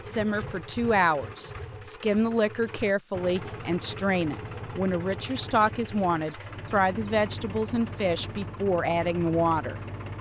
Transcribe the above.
Simmer for 2 hours. Skim the liquor carefully and strain it. When a richer stock is wanted, fry the vegetables and fish before adding the water.